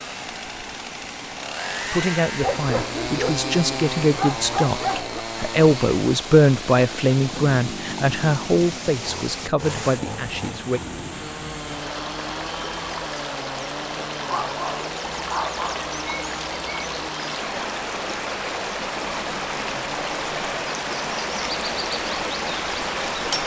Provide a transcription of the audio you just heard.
Putting out the fire, which was just getting a good start. Her elbow was burned by a flaming brand, and her whole face was covered by the ashes